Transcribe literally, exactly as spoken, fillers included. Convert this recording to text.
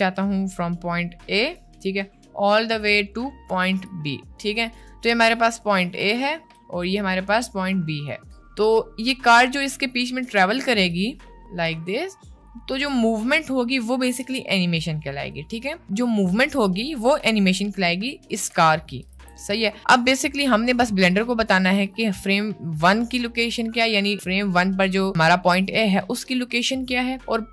चाहता हूँ from point A, ठीक है, all the way two point B, ठीक है। तो ये हमारे पास पॉइंट ए है और ये हमारे पास पॉइंट बी है। तो ये कार जो इसके बीच में ट्रेवल करेगी लाइक दिस, तो जो मूवमेंट होगी वो बेसिकली एनिमेशन कहलाएगी, ठीक है। जो मूवमेंट होगी वो एनिमेशन कहलाएगी इस कार की, सही है। अब बेसिकली हमने बस ब्लेंडर को बताना है कि फ्रेम वन की लोकेशन क्या है, यानी फ्रेम वन पर जो हमारा पॉइंट ए है उसकी लोकेशन क्या है, और